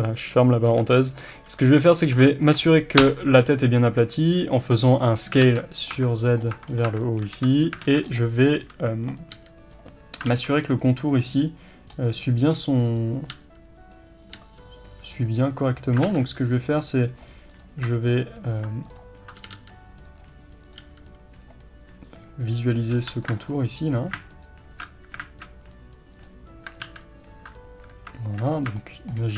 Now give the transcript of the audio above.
Je ferme la parenthèse. Ce que je vais faire, c'est que je vais m'assurer que la tête est bien aplatie en faisant un scale sur Z vers le haut ici. Et je vais m'assurer que le contour ici suit bien correctement. Donc ce que je vais faire, c'est je vais visualiser ce contour ici, là. Voilà, donc imagine